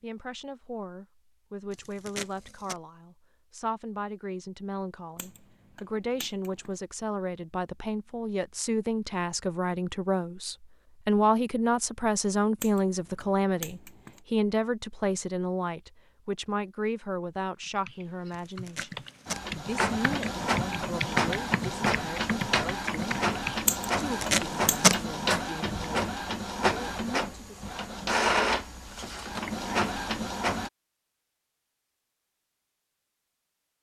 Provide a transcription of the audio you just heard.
The impression of horror with which Waverley left Carlisle softened by degrees into melancholy, a gradation which was accelerated by the painful yet soothing task of writing to Rose. And while he could not suppress his own feelings of the calamity, he endeavoured to place it in a light which might grieve her without shocking her imagination. This news